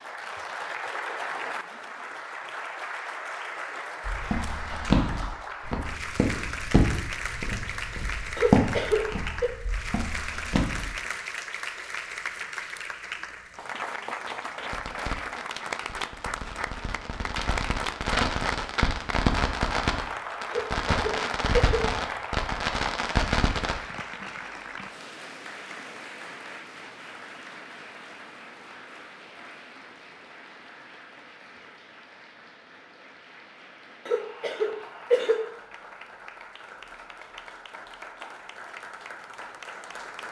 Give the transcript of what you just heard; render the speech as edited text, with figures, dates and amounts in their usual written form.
(no speech)